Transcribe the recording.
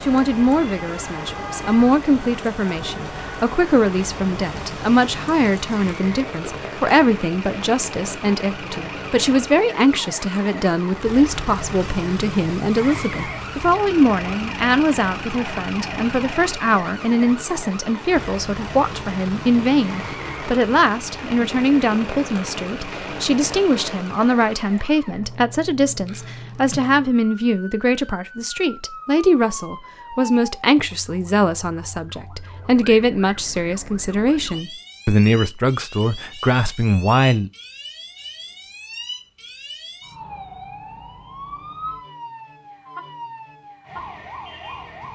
She wanted more vigorous measures, a more complete reformation, a quicker release from debt, a much higher tone of indifference for everything but justice and equity. But she was very anxious to have it done with the least possible pain to him and Elizabeth. The following morning, Anne was out with her friend, and for the first hour in an incessant and fearful sort of watch for him in vain. But at last, in returning down Pulteney Street, she distinguished him on the right-hand pavement at such a distance as to have him in view the greater part of the street. Lady Russell was most anxiously zealous on the subject, and gave it much serious consideration. To the nearest drugstore, grasping wild...